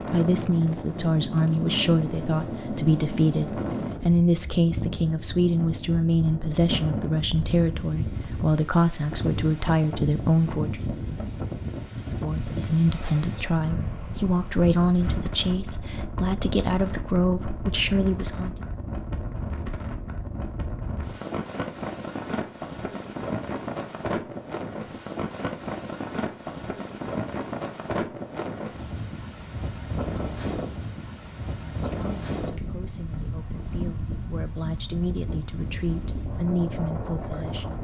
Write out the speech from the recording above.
By this means the Czar's army was sure, they thought, to be defeated, and in this case the King of Sweden was to remain in possession of the Russian territory, while the Cossacks were to retire to their own fortresses, henceforth as an independent tribe. He walked right on into the chase, glad to get out of the grove, which surely was haunted. Strong enough to oppose him in the open field, were obliged immediately to retreat and leave him in full possession.